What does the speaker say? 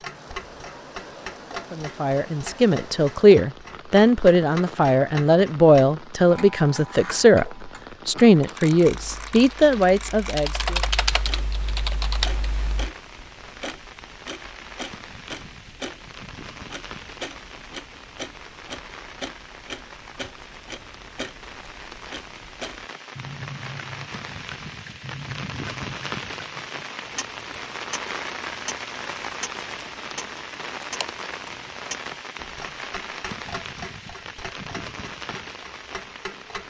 from the fire and skim it till clear. Then put it on the fire and let it boil till it becomes a thick syrup. Strain it for use. Beat the whites of eggs